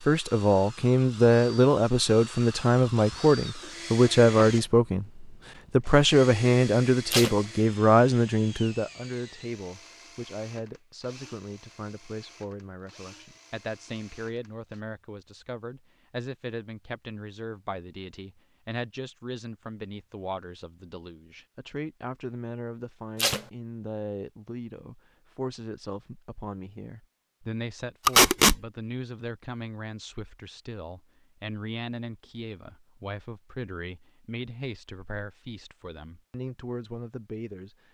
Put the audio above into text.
First of all came the little episode from the time of my courting, of which I have already spoken. The pressure of a hand under the table gave rise in the dream to the under the table, which I had subsequently to find a place for in my recollection. At that same period, North America was discovered, as if it had been kept in reserve by the deity, and had just risen from beneath the waters of the deluge. A trait after the manner of the find in the Lido forces itself upon me here. Then they set forth, but the news of their coming ran swifter still, and Rhiannon and Kieva, wife of Pryderi, made haste to prepare a feast for them. Bending towards one of the bathers,